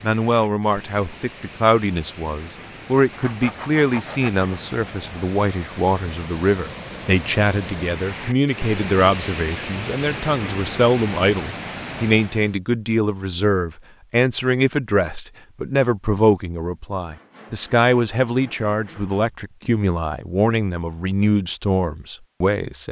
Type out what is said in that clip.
Manuel remarked how thick the cloudiness was, for it could be clearly seen on the surface of the whitish waters of the river. They chatted together, communicated their observations, and their tongues were seldom idle. He maintained a good deal of reserve, answering if addressed, but never provoking a reply. The sky was heavily charged with electric cumuli, warning them of renewed storms.